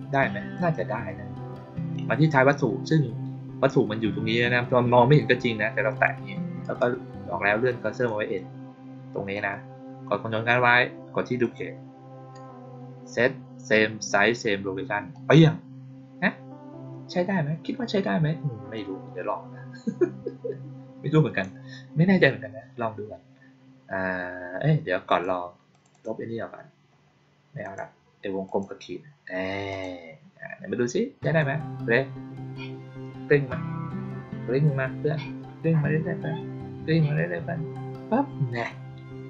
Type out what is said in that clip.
ได้ไหมน่าจะได้นะมาที่ท้ายวัตถุซึ่งวัตถุมันอยู่ตรงนี้นะตอนมองไม่เห็นก็จริงนะแต่เราแตะนี้แล้วก็ออกแล้วเลื่อนคัสเซิลมาไว้ตรงนี้นะกดคอนโทรลไว้กดที่ดูเพจ set same size same location ไปยังนะใช้ได้ไหมคิดว่าใช้ได้ไหมไม่รู้เดี๋ยวลองนะ ไม่รู้เหมือนกันไม่แน่ใจเหมือนกันนะลองดูก่อนเดี๋ยวก่อนลองลบไอ้นี่ออกก่อนไม่เอาละไอ้วงกลมกับขีดไหนมาดูซิใช้ได้ไหมเล็กกลิ้งมาเพื่อนกลิ้งมาเรื่อยๆไปกลิ้งมาเรื่อยๆไปปั๊บเนี่ย